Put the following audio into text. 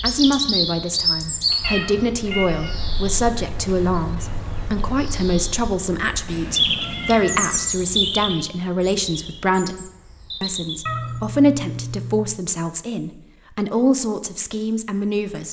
As you must know by this time, her dignity royal was subject to alarms, and quite her most troublesome attribute, very apt to receive damage in her relations with Brandon. Persons often attempted to force themselves in, and all sorts of schemes and manoeuvres